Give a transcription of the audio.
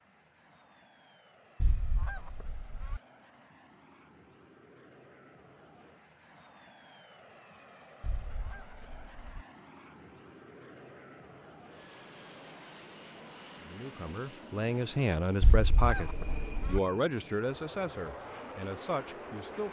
Newcomer, laying his hand on his breast pocket. You are registered as assessor, and as such, you still